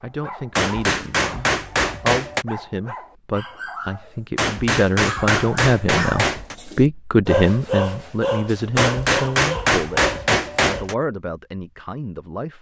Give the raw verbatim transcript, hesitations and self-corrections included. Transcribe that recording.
I don't think I need it anymore. I'll miss him, but I think it would be better if I don't have him now. Be good to him, and let me visit him once in a while. Hold it. Not a word about any kind of life